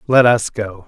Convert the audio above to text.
Let us go.